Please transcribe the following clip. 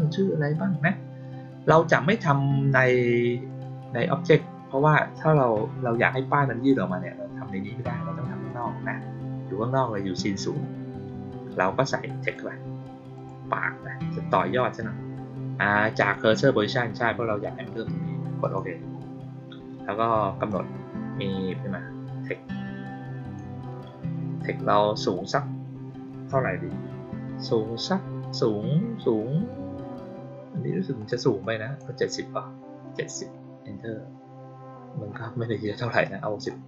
ชื่ออะไรบ้างนะเราจะไม่ทำใน Object เพราะว่าถ้าเราอยากให้ป้ายมันยืดออกมาเนี่ยเราทำในนี้ไม่ได้เราต้องทำข้างนอกนะอยู่ข้างนอกเราอยู่ซีนศูนย์เราก็ใส่ text ไปปากนะจะต่อยอดใช่ไหมจาก cursor position ใช่เพราะเราอยากให้มันเริ่มตรงนี้กดโอเคแล้วก็กำหนดมีขึ้นมา text เราสูงสักเท่าไหร่ดีสูงสักสูงอันนี้รู้สึกมันจะสูงไปนะก็70ป่ะ70 enter มันก็ไม่ได้เยอะเท่าไหร่นะเอา60